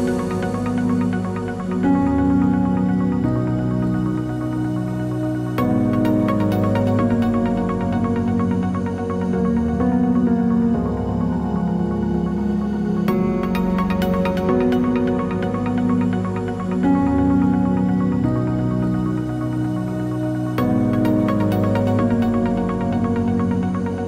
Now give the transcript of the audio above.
(no speech)